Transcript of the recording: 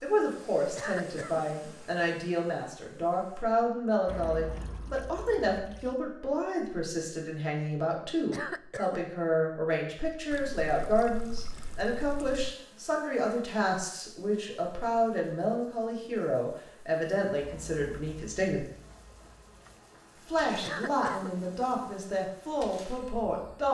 It was, of course, tenanted by an ideal master, dark, proud, and melancholy, but oddly enough, Gilbert Blythe persisted in hanging about too, helping her arrange pictures, lay out gardens, and accomplish sundry other tasks which a proud and melancholy hero evidently considered beneath his dignity. Flash and lightning in the darkness, their full purport